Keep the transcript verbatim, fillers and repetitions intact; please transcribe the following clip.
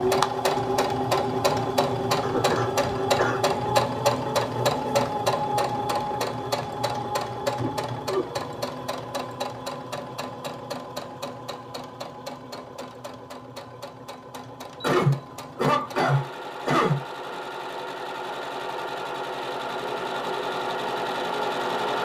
(no speech)